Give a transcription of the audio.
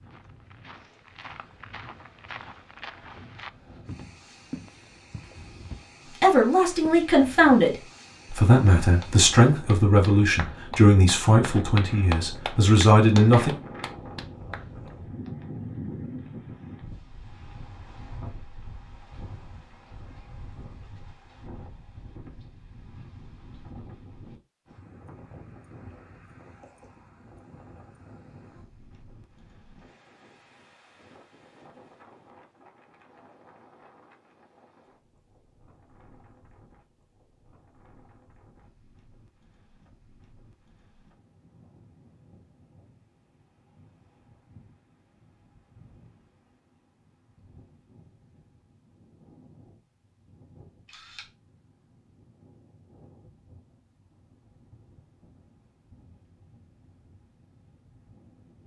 Everlastingly confounded! For that matter, the strength of the revolution during these frightful 20 years has resided in nothing.